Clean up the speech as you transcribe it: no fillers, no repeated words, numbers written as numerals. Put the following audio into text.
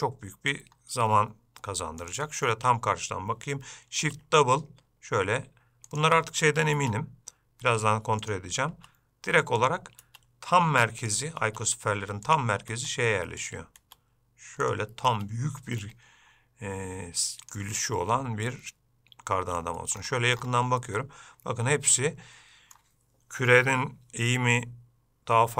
çok büyük bir zaman kazandıracak. Şöyle tam karşıdan bakayım. Shift double şöyle. Bunlar artık şeyden eminim. Birazdan kontrol edeceğim. Direkt olarak tam merkezi, aikosferlerin tam merkezi şeye yerleşiyor. Şöyle tam büyük bir gülüşü olan bir kardan adam olsun. Şöyle yakından bakıyorum. Bakın hepsi kürenin eğimi daha farklı.